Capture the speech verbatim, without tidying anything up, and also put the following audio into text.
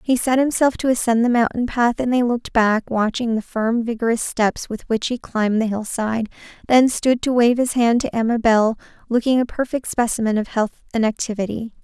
He set himself to ascend the mountain path, and they looked back, watching the firm, vigorous steps with which he climbed the hillside, then stood to wave his hand to Amabel, looking a perfect specimen of health and activity.